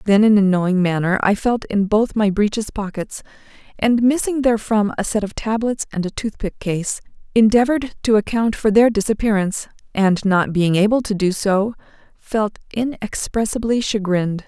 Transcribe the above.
Then in a knowing manner I felt in both my breeches pockets, and missing therefrom a set of tablets and a toothpick case, endeavored to account for their disappearance, and not being able to do so, felt inexpressibly chagrined.